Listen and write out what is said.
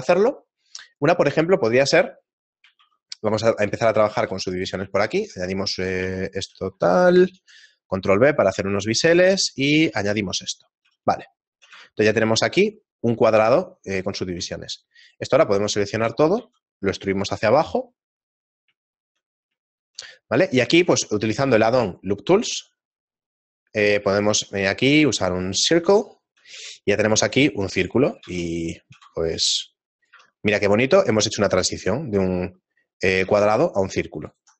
hacerlo. Una, por ejemplo, podría ser, vamos a empezar a trabajar con subdivisiones por aquí. Añadimos esto tal, control V para hacer unos biseles y añadimos esto. Vale. Entonces ya tenemos aquí un cuadrado con subdivisiones. Esto ahora podemos seleccionar todo, lo extruimos hacia abajo. ¿Vale? Y aquí, pues utilizando el add-on Loop Tools, podemos venir aquí, usar un circle, y ya tenemos aquí un círculo. Y pues, mira qué bonito, hemos hecho una transición de un cuadrado a un círculo.